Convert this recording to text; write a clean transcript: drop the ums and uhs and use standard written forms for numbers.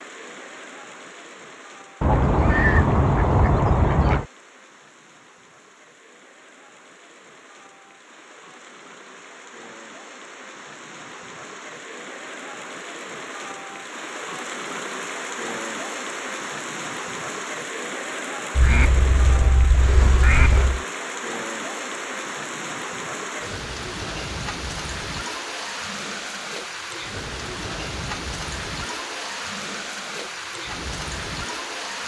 (no speech)